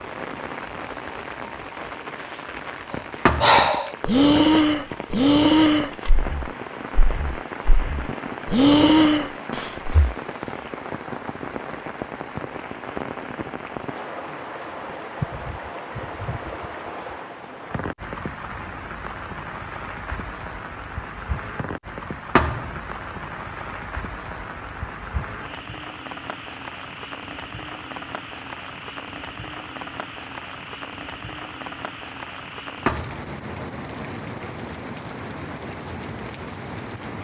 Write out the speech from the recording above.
(no speech)